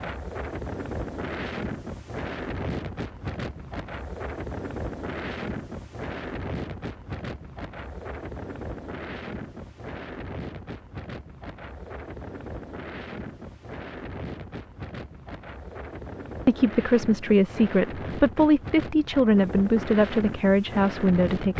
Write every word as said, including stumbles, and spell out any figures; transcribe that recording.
They keep the Christmas tree a secret, but fully fifty children have been boosted up to the carriage house window to take